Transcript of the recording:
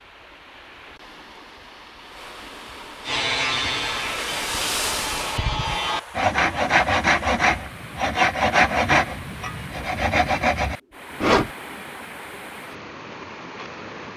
(no speech)